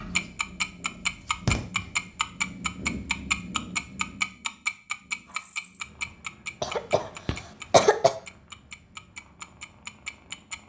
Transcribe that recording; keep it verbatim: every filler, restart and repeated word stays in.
(no speech)